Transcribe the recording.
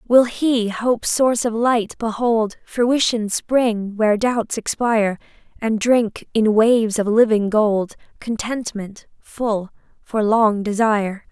Will he, hope's source of light, behold fruition spring where doubts expire, and drink, in waves of living gold, contentment full for long desire?